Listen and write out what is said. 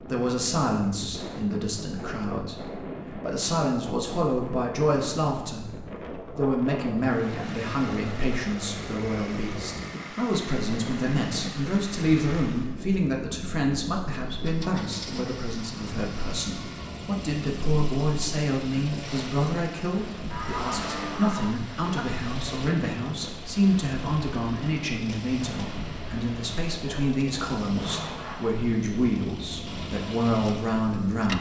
There was a silence in the distant crowd, but the silence was followed by joyous laughter. They were making merry at the hungry impatience of the royal beast. I was present when they met, and rose to leave the room, feeling that the two friends might perhaps be embarrassed by the presence of a third person. "What did the poor boy say of me, his brother I killed?" he asked. Nothing, out of the house or in the house, seemed to have undergone any change in the interval, and in the space between these columns were huge wheels that whirled round and round.